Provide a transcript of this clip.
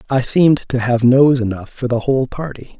I seemed to have nose enough for the whole party.